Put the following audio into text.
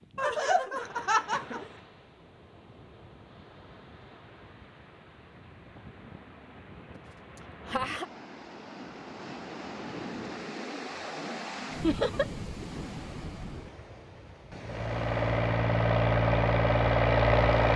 (no speech)